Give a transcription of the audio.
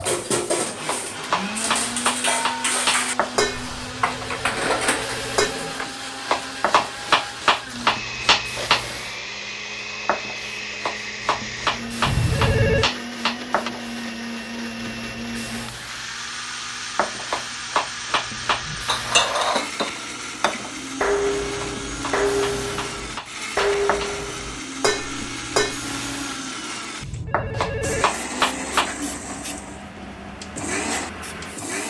(no speech)